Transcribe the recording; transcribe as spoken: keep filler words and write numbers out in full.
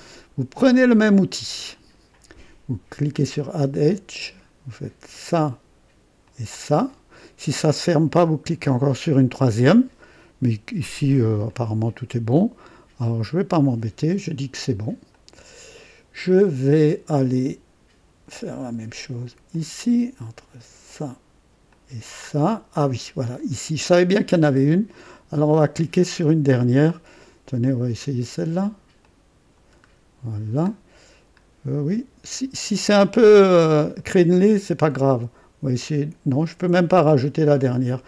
Vous prenez le même outil, vous cliquez sur Add Edge, vous faites ça et ça. Si ça ne se ferme pas, vous cliquez encore sur une troisième. Mais ici, euh, apparemment, tout est bon. Alors, je ne vais pas m'embêter, je dis que c'est bon. Je vais aller faire la même chose ici, entre ça et ça. Ah oui, voilà, ici. Je savais bien qu'il y en avait une. Alors, on va cliquer sur une dernière. Tenez, on va essayer celle-là. Voilà. Euh, oui, si, si c'est un peu euh, crénelé, c'est pas grave. On va essayer. Non, je peux même pas rajouter la dernière.